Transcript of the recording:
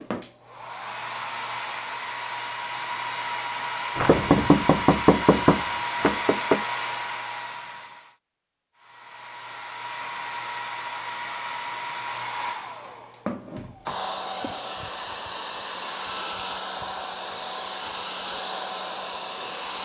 (no speech)